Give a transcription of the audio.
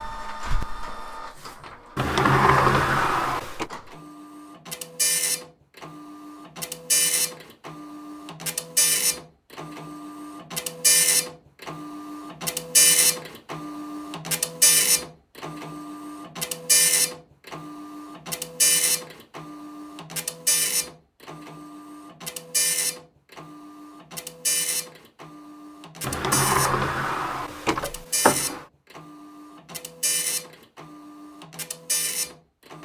(no speech)